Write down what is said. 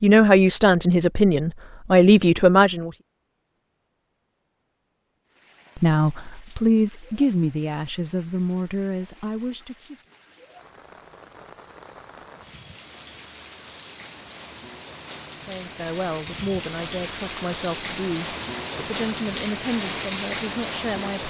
You know how you stand in his opinion. I leave you to imagine what he... Now, please give me the ashes of the mortar, as I wish to keep... Saying farewell was more than I dared trust myself to do, but the gentleman in attendance on her does not share my opinion.